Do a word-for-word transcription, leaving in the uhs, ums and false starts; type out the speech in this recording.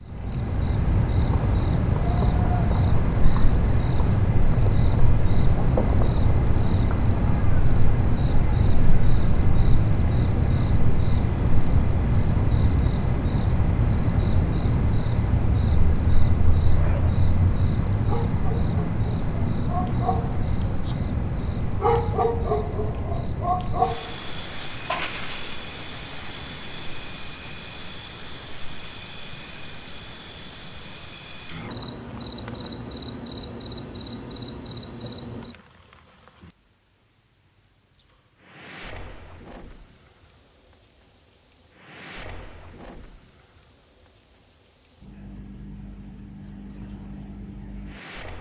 (no speech)